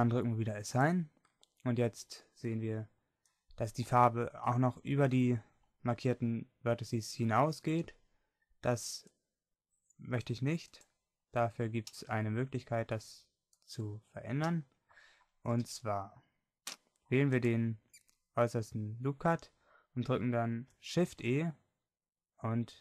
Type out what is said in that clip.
Dann drücken wir wieder Assign. Und jetzt sehen wir, dass die Farbe auch noch über die markierten Vertices hinausgeht. Das möchte ich nicht. Dafür gibt es eine Möglichkeit, das zu verändern. Und zwar wählen wir den äußersten Loop Cut und drücken dann Shift E und